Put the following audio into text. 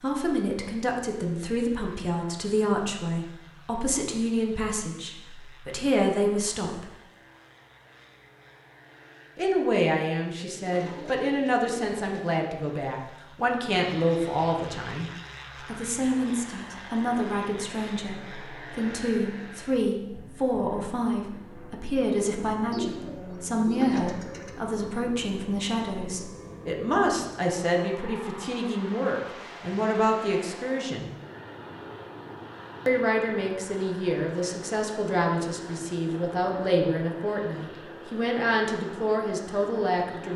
Half a minute conducted them through the pump yard to the archway, opposite Union Passage, but here they must stop. In a way I am, she said, but in another sense I'm glad to go back. One can't loaf all the time. At the same instant, another ragged stranger, then 2, 3, 4 or 5, appeared as if by magic, some near her, others approaching from the shadows. It must, I said, be pretty fatiguing work. And what about the excursion? Every writer makes in a year, the successful dramatist receives without labor in a fortnight. He went on to deplore his total lack of